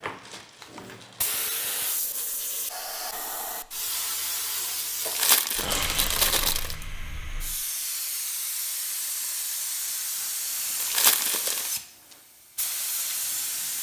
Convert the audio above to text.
(no speech)